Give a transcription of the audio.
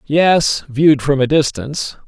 Yes, viewed from a distance.